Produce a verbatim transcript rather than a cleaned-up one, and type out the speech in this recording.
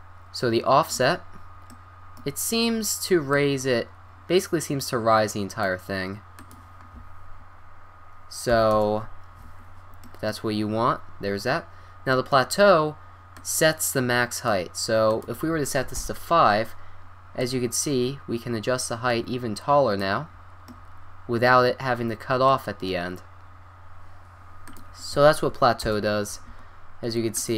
So the offset, it seems to raise it, basically seems to rise the entire thing. So if that's what you want, there's that. Now the plateau sets the max height. So if we were to set this to five, as you can see, we can adjust the height even taller now without it having to cut off at the end. So that's what plateau does. As you can see,